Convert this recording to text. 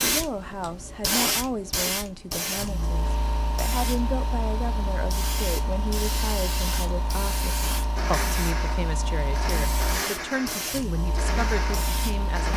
The Yellow House had not always belonged to the Hamiltons, but had been built by a governor of the state when he retired from public office. To meet the famous charioteer, but turned quickly when he discovered what he came as a